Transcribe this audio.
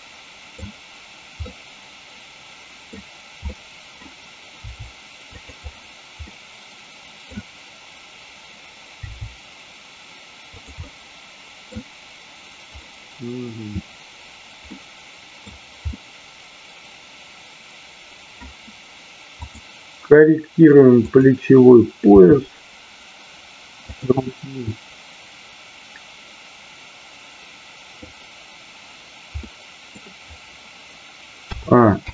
Корректируем плечевой пояс руки.